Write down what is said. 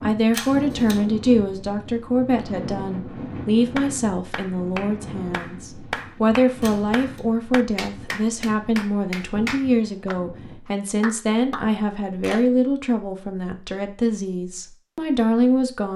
I therefore determined to do as Dr. Corbett had done, leave myself in the Lord's hands. Whether for life or for death, this happened more than 20 years ago, and since then I have had very little trouble from that dread disease. My darling was gone.